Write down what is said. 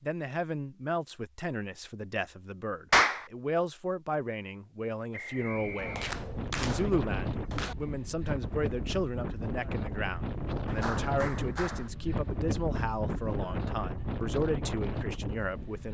Then the heaven melts with tenderness for the death of the bird. It wails for it by raining, wailing a funeral wail. In Zululand, women sometimes bury their children up to the neck in the ground, and then retiring to a distance keep up a dismal howl for a long time, resorted to in Christian Europe within